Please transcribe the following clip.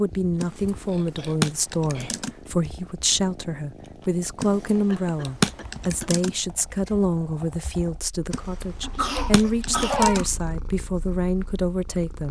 would be nothing formidable in the story, for he would shelter her with his cloak and umbrella, as they should scud along over the fields to the cottage, and reach the fireside before the rain could overtake them.